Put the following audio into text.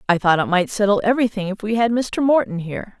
I thought it might settle everything if we had Mr. Morton here.